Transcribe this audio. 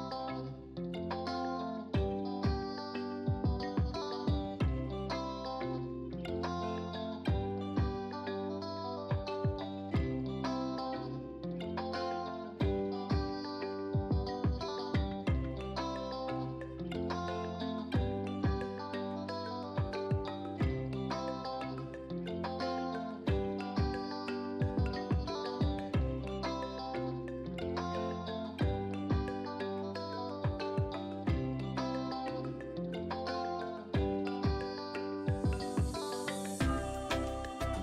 (no speech)